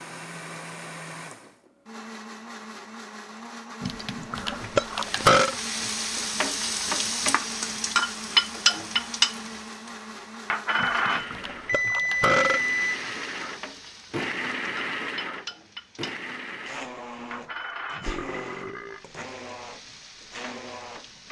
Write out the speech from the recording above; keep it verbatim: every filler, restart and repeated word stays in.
(no speech)